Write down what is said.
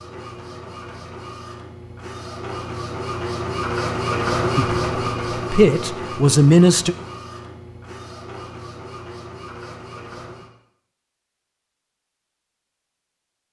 Pitt was a minister.